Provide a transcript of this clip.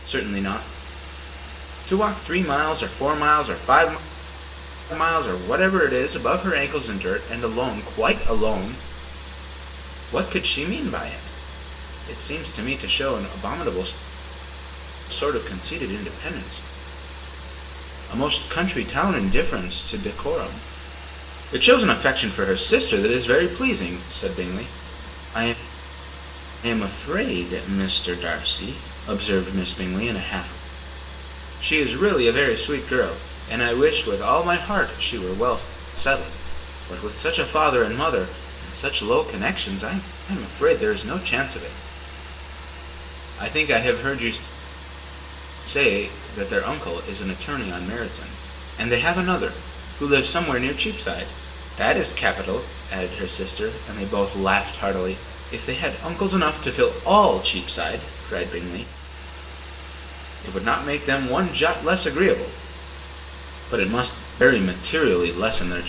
Certainly not. To walk 3 miles or 4 miles or 5 miles or whatever it is above her ankles in dirt and alone, quite alone, what could she mean by it? It seems to me to show an abominable sort of conceited independence, a most country town indifference to decorum. It shows an affection for her sister that is very pleasing, said Bingley. I am afraid, Mr. Darcy, observed Miss Bingley in a half. She is really a very sweet girl, and I wish with all my heart she were well settled. But with such a father and mother, and such low connections, I am afraid there is no chance of it. I think I have heard you say that their uncle is an attorney on Meryton, and they have another, who lives somewhere near Cheapside. That is capital, added her sister, and they both laughed heartily. If they had uncles enough to fill all Cheapside, cried Bingley, it would not make them one jot less agreeable, but it must very materially lessen their